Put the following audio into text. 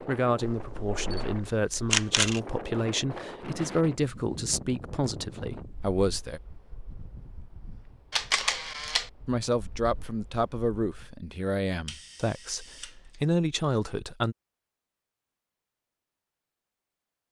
Regarding the proportion of inverts among the general population, it is very difficult to speak positively. I was there. Myself dropped from the top of a roof, and here I am. Vex. In early childhood and